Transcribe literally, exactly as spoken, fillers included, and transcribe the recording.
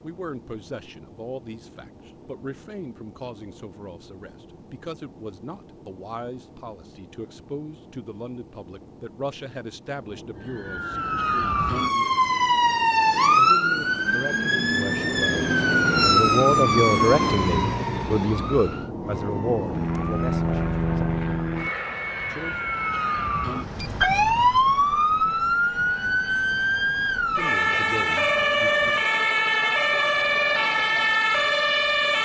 We were in possession of all these facts, but refrained from causing Sovarov's arrest, because it was not a wise policy to expose to the London public that Russia had established a Bureau of Secret. The reward of your directing me will be as good as the reward of your message. True.